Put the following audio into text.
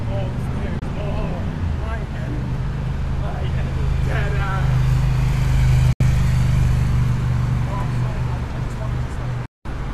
(no speech)